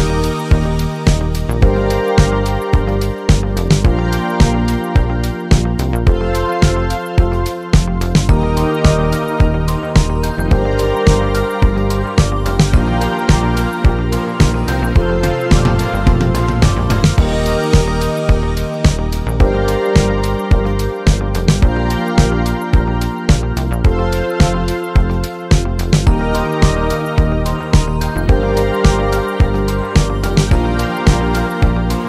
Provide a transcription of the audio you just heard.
(no speech)